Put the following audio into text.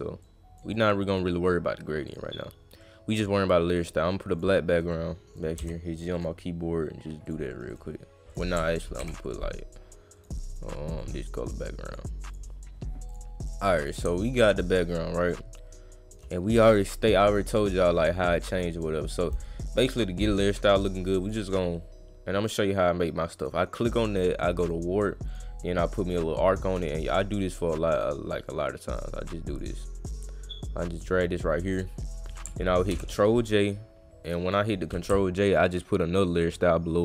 So we not gonna really worry about the gradient right now. We just worrying about a lyric style. I'm gonna put a black background back here. Hit G on my keyboard and just do that real quick. Well, nah, actually, I'm gonna put like this color background. Alright, so we got the background, right? And I already told y'all like how it changed or whatever. So basically, to get a lyric style looking good, we just gonna, and I'm gonna show you how I make my stuff. I click on that, I go to warp, and I put me a little arc on it, and I do this for a lot of times. I just do this. I just drag this right here, and I'll hit Control J, and when I hit the Control J, I just put another lyric style below